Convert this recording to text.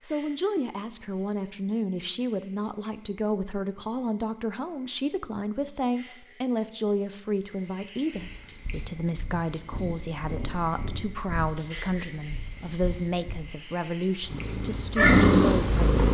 So when Julia asked her one afternoon if she would not like to go with her to call on Dr. Holmes, she declined with thanks and left Julia free to invite Edith to the misguided cause he had at heart, too proud of his countrymen, of those makers of revolutions, to stoop to low praise.